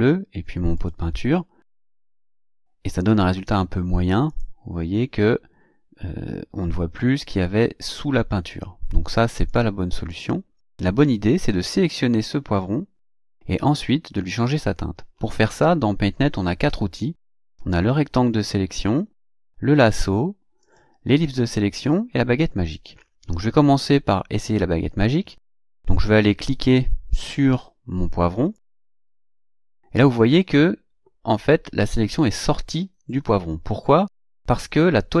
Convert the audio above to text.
bleu et puis mon pot de peinture. Et ça donne un résultat un peu moyen. Vous voyez que on ne voit plus ce qu'il y avait sous la peinture. Donc ça, c'est pas la bonne solution. La bonne idée, c'est de sélectionner ce poivron et ensuite de lui changer sa teinte. Pour faire ça, dans PaintNet, on a 4 outils. On a le rectangle de sélection, le lasso, l'ellipse de sélection et la baguette magique. Donc je vais commencer par essayer la baguette magique. Donc je vais aller cliquer sur mon poivron. Et là vous voyez que en fait la sélection est sortie du poivron. Pourquoi? Parce que la tonalité